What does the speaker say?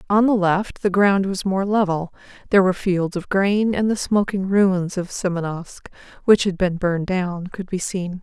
On the left, the ground was more level. There were fields of grain, and the smoking ruins of Semenovsk, which had been burned down, could be seen.